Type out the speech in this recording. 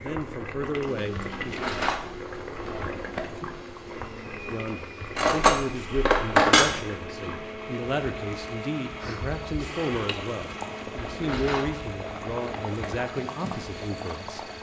Then from further away, Jan pointed with his whip in the direction of the saint. In the latter case, indeed, and perhaps in the former as well, it would seem more reasonable to draw an exactly opposite inference.